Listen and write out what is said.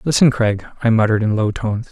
"Listen, Craig," I muttered in low tones.